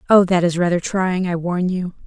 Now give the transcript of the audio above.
Oh, that is rather trying, I warn you.